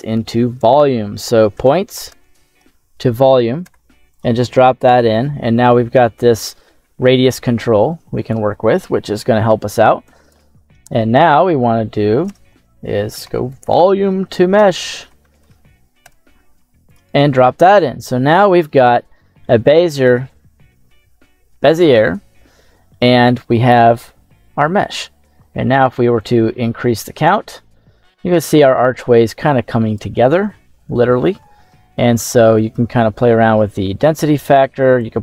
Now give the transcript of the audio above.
into volume. So points to volume, and just drop that in. And now we've got this radius control we can work with, which is going to help us out. And now we want to do is go volume to mesh and drop that in. So now we've got a Bezier, and we have our mesh. And now if we were to increase the count, you can see our archways kind of coming together, literally. And so you can kind of play around with the density factor. You can